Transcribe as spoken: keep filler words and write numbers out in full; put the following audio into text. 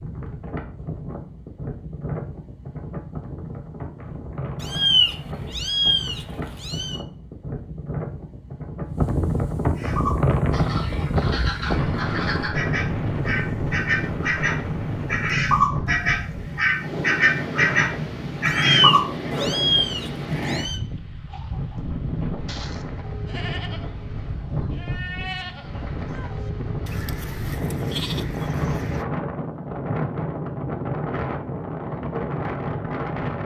(no speech)